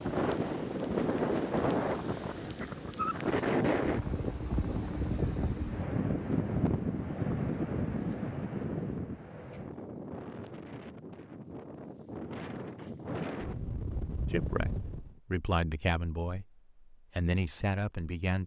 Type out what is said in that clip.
"Shipwreck," replied the cabin boy, and then he sat up and began